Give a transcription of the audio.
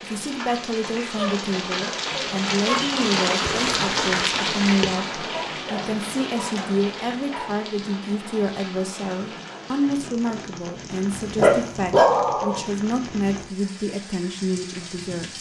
Visit Battleator from the table and Lady Mirror points upwards upon your left. You can see as you deal every card that you give to your adversary. One most remarkable and suggestive fact which has not met with the attention which it deserves.